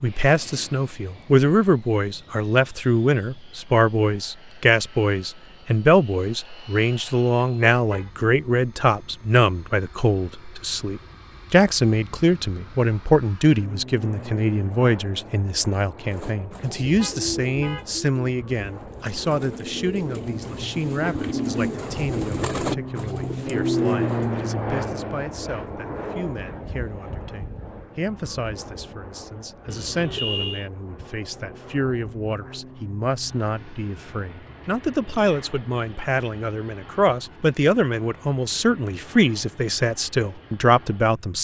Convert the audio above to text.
We passed a snowfield where the river boys are left through winter. Spar boys, gas boys, and bell boys ranged along now like great red tops numbed by the cold to sleep. Jackson made clear to me what important duty was given the Canadian voyageurs in this Nile campaign. And to use the same simile again, I saw that the shooting of these Lachine rapids is like the taming of a particularly fierce lion. It is a business by itself that few men care to undertake. He emphasized this, for instance, as essential in a man who would face that fury of waters. He must not be afraid. Not that the pilots would mind paddling other men across, but the other men would almost certainly freeze if they sat still and dropped about themselves.